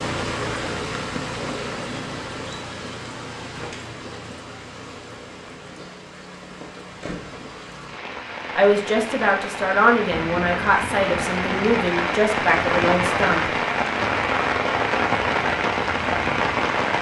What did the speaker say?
I was just about to start on again when I caught sight of something moving just back of an old stump.